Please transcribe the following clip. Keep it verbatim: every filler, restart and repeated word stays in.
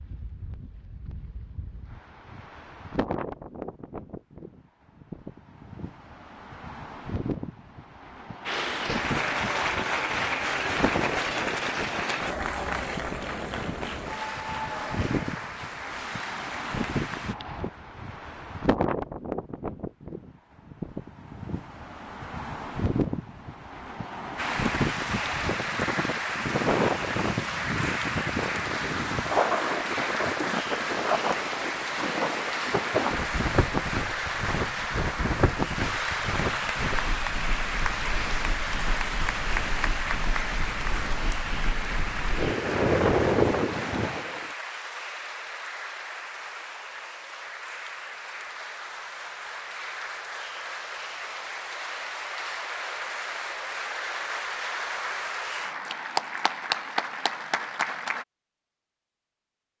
(no speech)